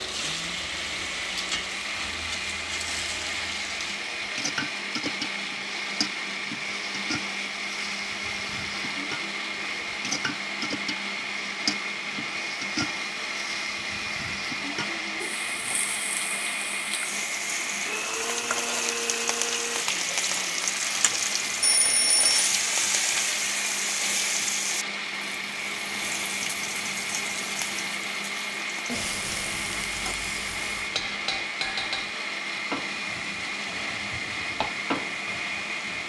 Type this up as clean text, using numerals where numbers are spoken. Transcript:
(no speech)